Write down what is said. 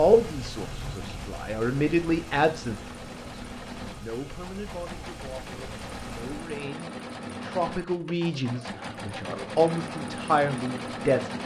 All these sources of supply are admittedly absent. No permanent bodies of water, no rain, tropical regions which are almost entirely desert.